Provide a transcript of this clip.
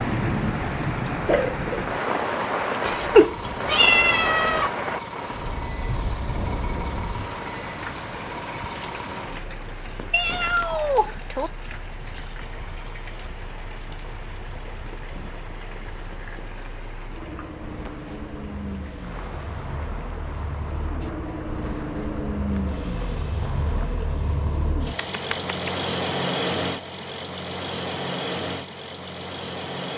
Toad.